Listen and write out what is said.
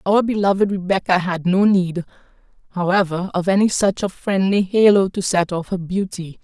Our beloved Rebecca had no need, however, of any such a friendly halo to set off her beauty.